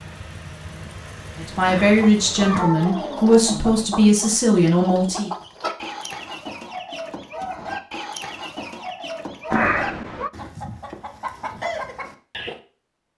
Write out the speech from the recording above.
by a very rich gentleman who was supposed to be a Sicilian or Maltese.